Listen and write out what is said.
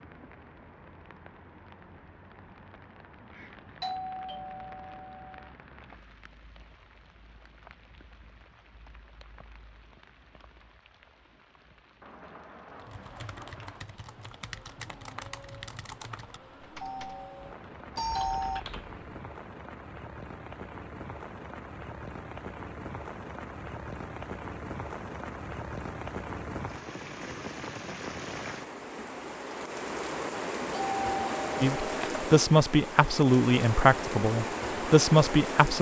This must be absolutely impracticable. This must be absolutely